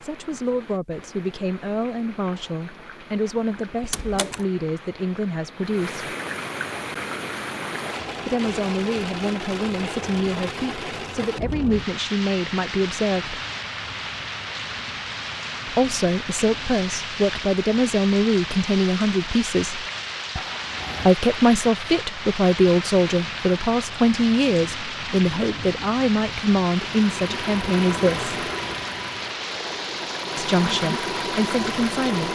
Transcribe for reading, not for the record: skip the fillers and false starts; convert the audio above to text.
Such was Lord Roberts, who became Earl and Marshal, and was one of the best-loved leaders that England has produced. Mademoiselle Marie had one of her women sitting near her feet, so that every movement she made might be observed. Also, a silk purse, worked by the Demoiselle Marie, containing 100 pieces. "I've kept myself fit," replied the old soldier, "for the past 20 years, in the hope that I might command in such a campaign as this." Juncture, and sent a consignment